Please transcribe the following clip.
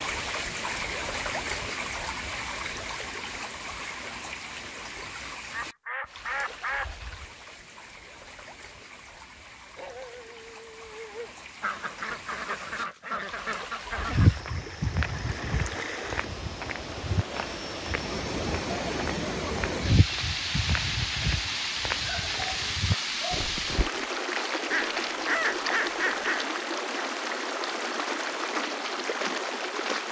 (no speech)